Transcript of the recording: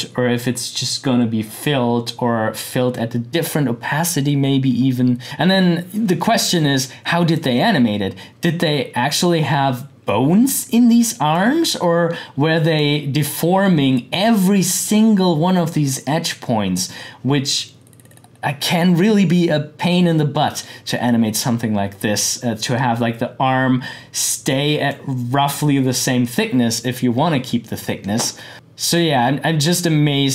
or if it's just going to be filled or filled at a different opacity maybe even. And then the question is, how did they animate it? Did they actually have bones in these arms, or were they deforming every single one of these edge points, which can really be a pain in the butt to animate something like this, to have like the arm stay at roughly the same thickness if you want to keep the thickness. So yeah, I'm just amazed